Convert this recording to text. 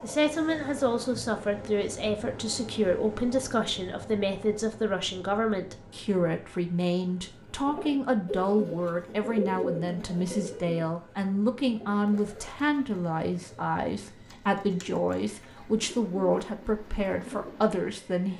The settlement has also suffered through its effort to secure open discussion of the methods of the Russian government. Huret remained, talking a dull word every now and then to Mrs. Dale, and looking on with tantalized eyes at the joys which the world had prepared for others than